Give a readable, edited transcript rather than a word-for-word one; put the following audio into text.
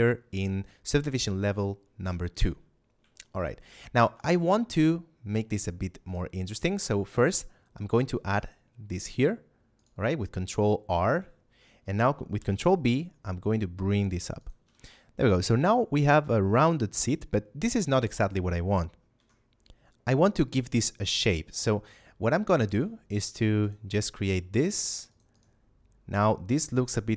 here in subdivision level number 2. All right, now I want to make this a bit more interesting. So first I'm going to add this here, all right, with Control R. And now with Control B, I'm going to bring this up. There we go. So now we have a rounded seat, but this is not exactly what I want. I want to give this a shape. So what I'm going to do is to just create this. Now this looks a bit